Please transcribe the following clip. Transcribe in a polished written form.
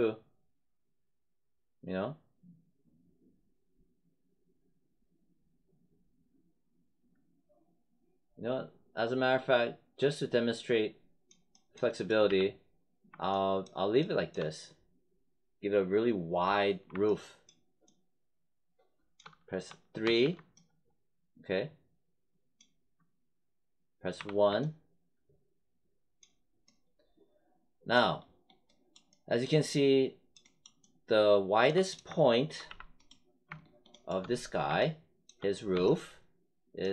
you know, as a matter of fact, just to demonstrate flexibility, I'll leave it like this. Give it a really wide roof. Press 3. Okay. Press 1. Now, as you can see, the widest point of this guy, his roof,